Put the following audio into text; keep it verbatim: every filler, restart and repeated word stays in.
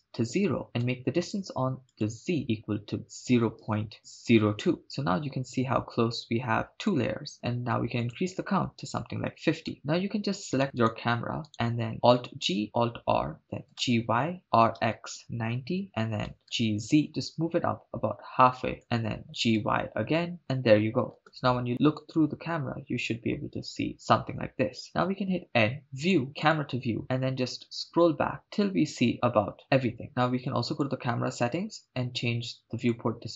to zero and make the distance on the Z equal to zero point zero two. So now you can see how close we have two layers, and now we can increase the count to something like fifty. Now you can just select your camera and then Alt G, Alt R, then G Y, R X ninety, and then G Z. Just move it up about halfway, and then G Y again, and there you go. So now when you look through the camera, you should be able to see something like this. Now we can hit N, View, Camera to View, and then just scroll back till we see about everything. Now we can also go to the camera settings and change the viewport